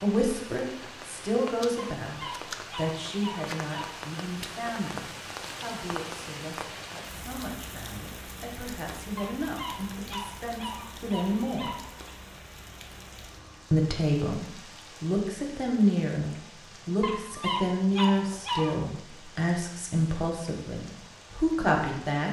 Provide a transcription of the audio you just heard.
A whisper still goes about that she had not even found it, albeit Celeste had so much found it that perhaps he had enough and could dispense with any more. The table looks at them nearer, looks at them nearer still, asks impulsively, "Who copied that?"